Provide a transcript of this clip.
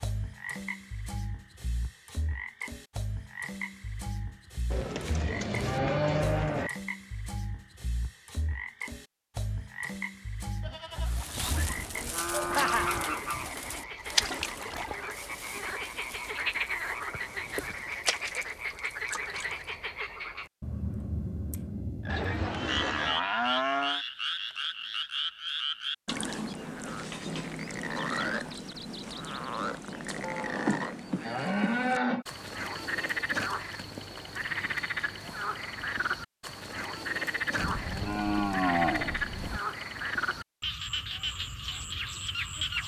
(no speech)